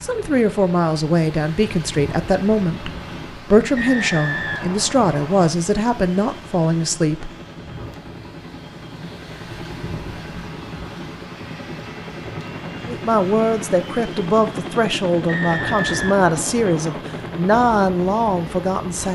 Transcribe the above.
some 3 or 4 miles away down Beacon Street at that moment. Bertram Henshaw, in the Strata, was, as it happened, not falling asleep. With my words, there crept above the threshold of my conscious mind a series of long forgotten sounds.